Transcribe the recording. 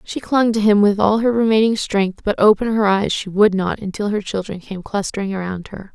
She clung to him with all her remaining strength, but open her eyes she would not until her children came clustering around her.